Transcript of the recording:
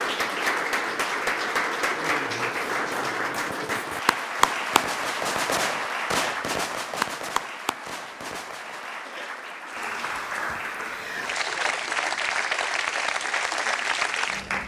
(no speech)